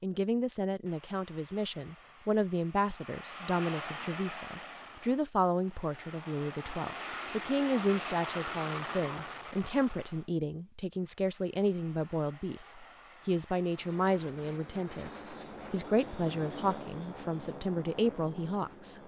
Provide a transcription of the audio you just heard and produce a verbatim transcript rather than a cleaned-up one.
In giving the Senate an account of his mission, one of the ambassadors, Dominic of Treviso, drew the following portrait of Louis the Twelfth. The king is in stature tall and thin, and temperate in eating, taking scarcely anything but boiled beef. He is by nature miserly and retentive. His great pleasure is hawking; from September to April he hawks.